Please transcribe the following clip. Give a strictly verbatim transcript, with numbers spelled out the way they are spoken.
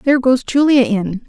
There goes Julia in.